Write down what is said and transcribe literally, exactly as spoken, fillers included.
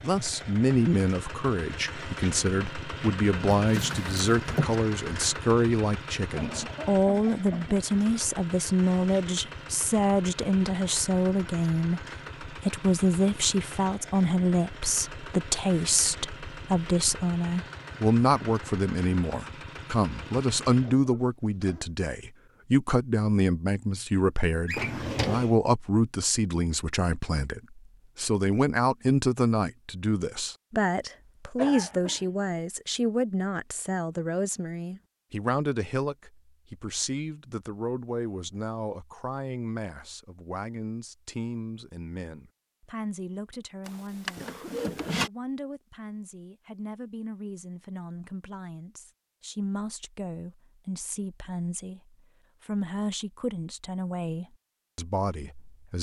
Thus, many men of courage, he considered, would be obliged to desert the colors and scurry like chickens. All the bitterness of this knowledge surged into her soul again. It was as if she felt on her lips the taste of dishonor. We'll not work for them anymore. Come, let us undo the work we did today. You cut down the embankments you repaired, and I will uproot the seedlings which I planted. So they went out into the night to do this. But, pleased though she was, she would not sell the rosemary. He rounded a hillock. He perceived that the roadway was now a crying mass of wagons, teams, and men. Pansy looked at her in wonder. Wonder with Pansy had never been a reason for non-compliance. She must go and see Pansy. From her she couldn't turn away. His body,